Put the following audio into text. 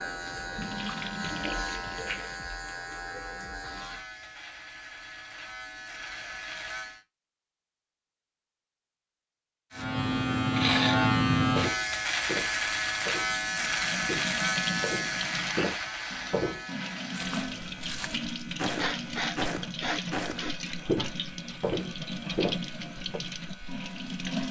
(no speech)